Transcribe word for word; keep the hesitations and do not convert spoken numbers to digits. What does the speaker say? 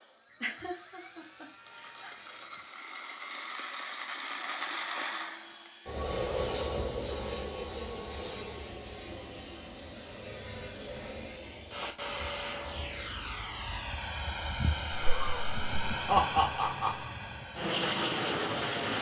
Ha ha ha ha!